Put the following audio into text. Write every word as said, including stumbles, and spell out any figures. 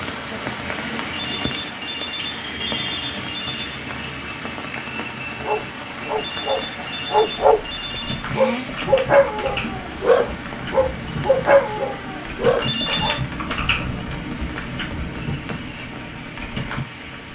(no speech)